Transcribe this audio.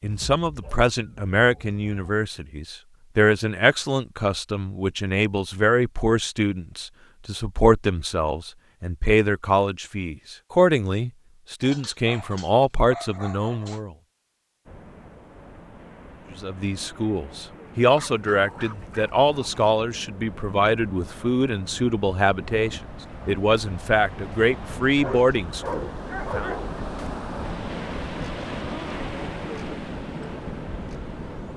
In some of the present American universities, there is an excellent custom which enables very poor students to support themselves and pay their college fees. Accordingly, students came from all parts of the known world of these schools. He also directed that all the scholars should be provided with food and suitable habitations. It was, in fact, a great free boarding school.